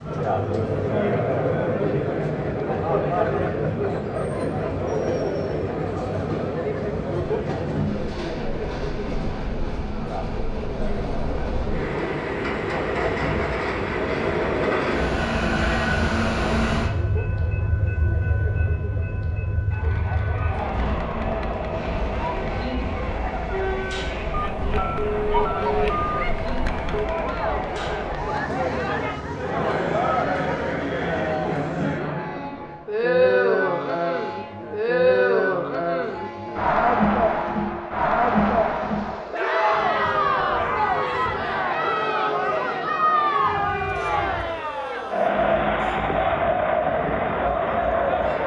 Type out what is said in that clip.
(no speech)